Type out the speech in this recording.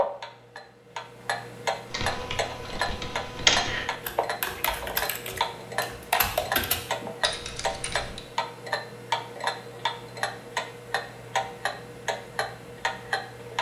(no speech)